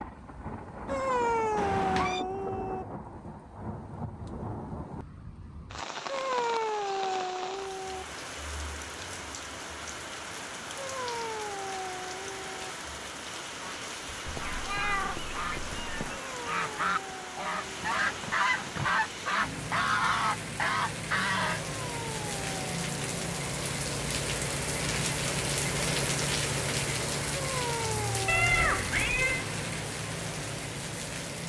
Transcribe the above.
(no speech)